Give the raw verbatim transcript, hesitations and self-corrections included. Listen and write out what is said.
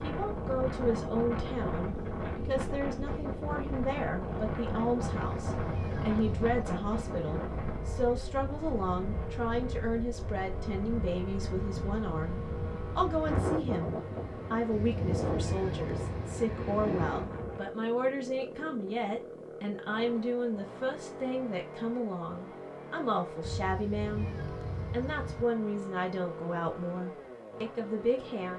He won't go to his own town because there is nothing for him there but the almshouse, and he dreads a hospital, so struggles along, trying to earn his bread tending babies with his one arm. I'll go and see him. I have a weakness for soldiers, sick or well, but my orders ain't come yet, and I'm doing the first thing that come along. I'm awful shabby, ma'am, and that's one reason I don't go out more. Take of the big hand